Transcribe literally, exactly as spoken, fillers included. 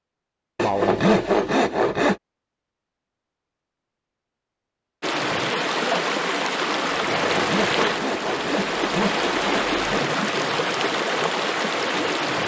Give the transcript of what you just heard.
Wow.